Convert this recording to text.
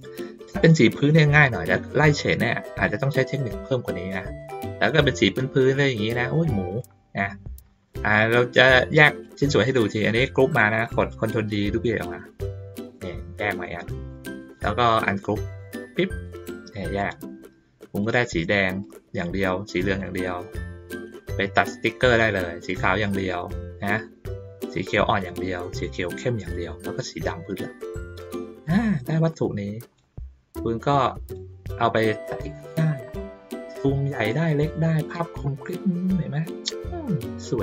ถ้าเป็นสีพื้นเนี่ยง่ายหน่อยแต่ไล่เฉดเนี่ยอาจจะต้องใช้เทคนิคเพิ่มกว่านี้นะแล้วก็เป็นสีพื้นๆเลยอย่างนี้นะโอ้ยหมูนะเราจะแยกชิ้นส่วนให้ดูทีอันนี้กรุ๊ปมานะกด Ctrl D ดูพี่ออกมาเนี่ยแยกมาอย่างแล้วก็อันกรุ๊ปปิ๊บเนี่ยแยกผมก็ได้สีแดงอย่างเดียวสีเหลืองอย่างเดียวไปตัดสติ๊กเกอร์ได้เลยสีขาวอย่างเดียวนะสีเขียวอ่อนอย่างเดียวสีเขียวเข้มอย่างเดียวแล้วก็สีดำพื้นหลังได้วัตถุนี้คุณก็เอาไปตัดได้ซูมใหญ่ได้เล็กได้ภาพคมคลิปเห็นไหมสวย